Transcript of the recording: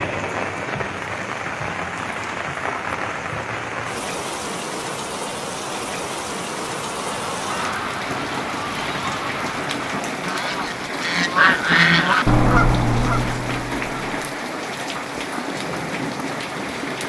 (no speech)